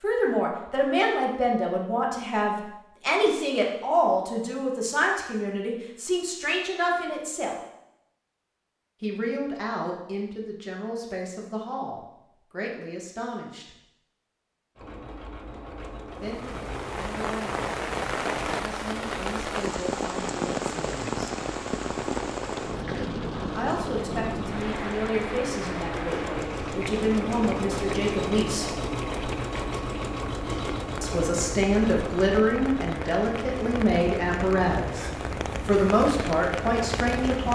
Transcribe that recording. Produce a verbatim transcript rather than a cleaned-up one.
Furthermore, that a man like Benda would want to have anything at all to do with the science community seemed strange enough in itself. He reeled out into the general space of the hall, greatly astonished. Then he I also expected to meet familiar faces in that gateway, which had been the home of Mister Jacob Leese. This was a stand of glittering and delicately made apparatus, for the most part quite strange